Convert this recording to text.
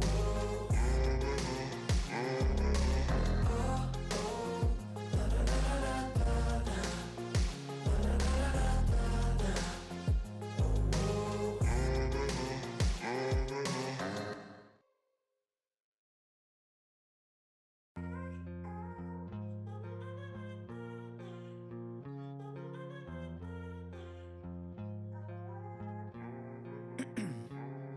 (no speech)